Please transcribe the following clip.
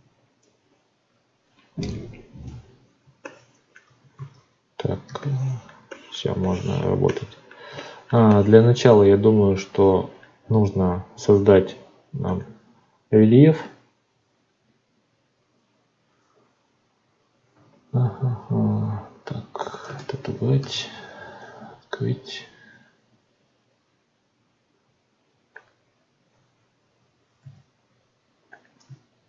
Так, все, можно работать. Для начала я думаю, что нужно создать нам рельеф. Так, это брать, открыть.